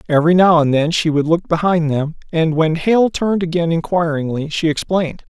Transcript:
Every now and then she would look behind them, and when Hale turned again inquiringly, she explained.